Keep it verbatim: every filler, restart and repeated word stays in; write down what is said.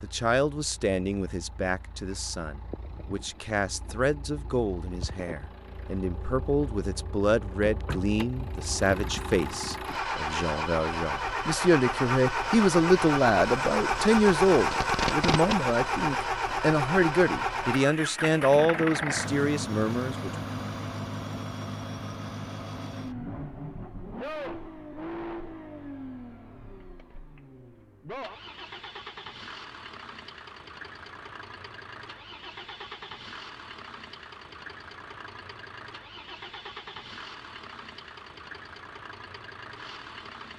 The child was standing with his back to the sun, which cast threads of gold in his hair, and empurpled with its blood-red gleam the savage face of Jean Valjean. Monsieur le Curé, he was a little lad, about ten years old, with a mama, I think, and a hurdy-gurdy. Did he understand all those mysterious murmurs which...